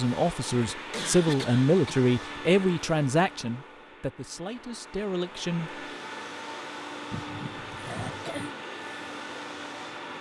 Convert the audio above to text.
officers, civil and military, every transaction, that the slightest dereliction